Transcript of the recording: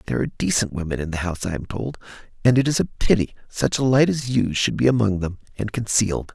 There are decent women in the house, I am told, and it is a pity such a light as you should be among them and concealed."